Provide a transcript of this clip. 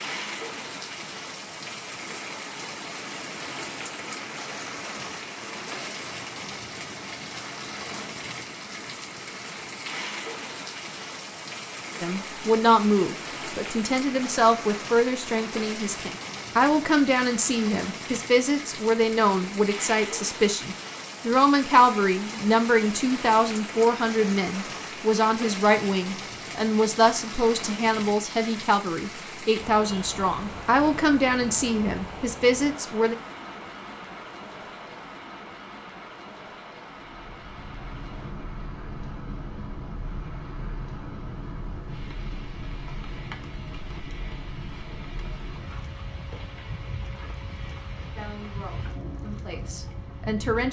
Would not move, but contented himself with further strengthening his kin. I will come down and see him. His visits, were they known, would excite suspicion. The Roman cavalry, numbering 2,400 men, was on his right wing, and was thus opposed to Hannibal's heavy cavalry, 8,000 strong. I will come down and see him. His visits, were they down row in place, and torrential